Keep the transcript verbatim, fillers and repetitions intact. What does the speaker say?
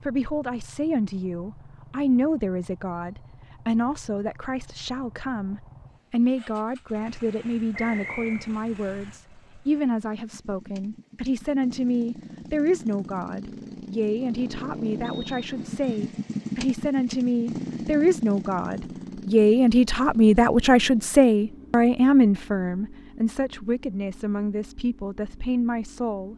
For behold, I say unto you, I know there is a God, and also that Christ shall come. And may God grant that it may be done according to my words, even as I have spoken. But he said unto me, There is no God. Yea, and he taught me that which I should say. But he said unto me, There is no God. Yea, and he taught me that which I should say. For I am infirm, and such wickedness among this people doth pain my soul.